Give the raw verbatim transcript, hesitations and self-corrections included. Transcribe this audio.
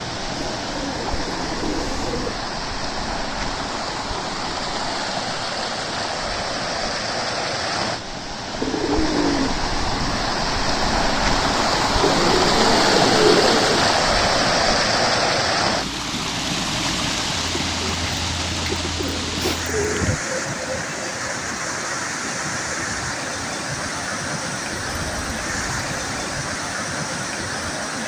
(no speech)